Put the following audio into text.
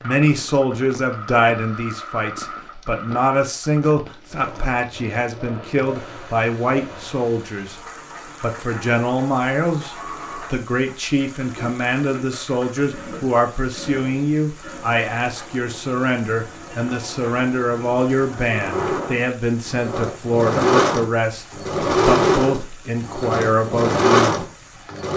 Many soldiers have died in these fights, but not a single Apache has been killed by white soldiers. But for General Miles, the great chief in command of the soldiers who are pursuing you, I ask your surrender and the surrender of all your band. They have been sent to Florida with the rest, but both inquire about you.